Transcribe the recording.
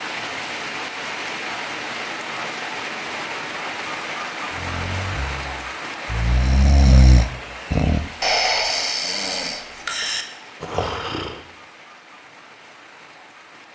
(no speech)